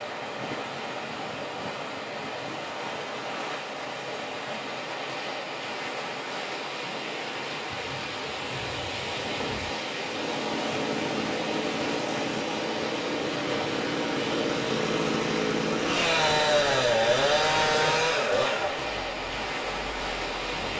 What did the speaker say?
(no speech)